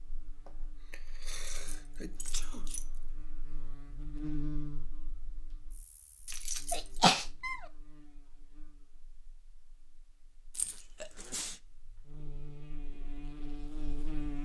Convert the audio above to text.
(no speech)